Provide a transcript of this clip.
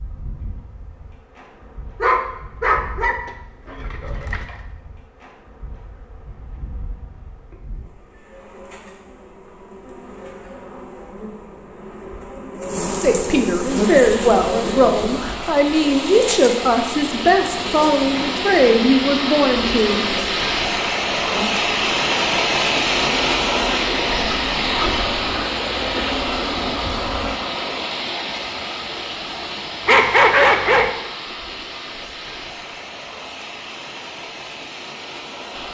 Dimenticato. St. Peter is very well at Rome. I mean, each of us is best following the trade he was born to.